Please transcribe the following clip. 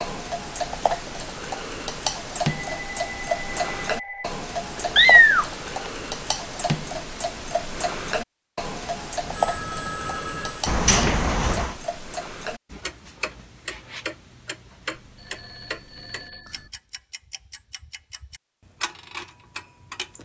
(no speech)